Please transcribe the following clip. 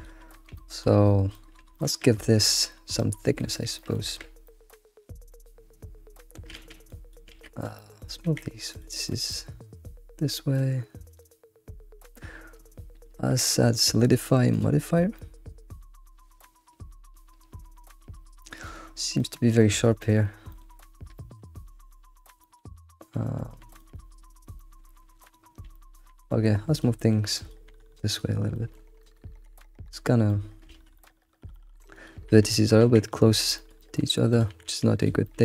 So let's give this some thickness, I suppose. Let's move these. This is this way. Let's add solidify modifier. Seems to be very sharp here. Okay, let's move things this way a little bit. It's gonna vertices are a little bit close to each other, which is not a good thing.